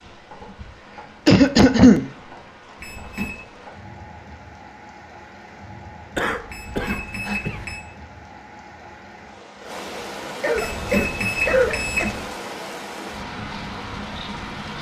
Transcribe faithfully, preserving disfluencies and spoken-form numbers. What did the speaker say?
(no speech)